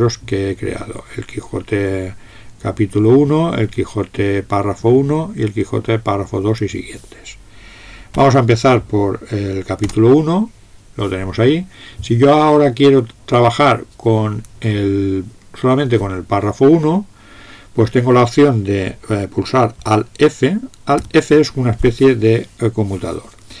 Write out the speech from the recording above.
que he creado: el Quijote capítulo 1, el Quijote párrafo 1 y el Quijote párrafo 2 y siguientes. Vamos a empezar por el capítulo 1, lo tenemos ahí. Si yo ahora quiero trabajar con solamente con el párrafo 1, pues tengo la opción de pulsar Alt F. Alt F es una especie de conmutador.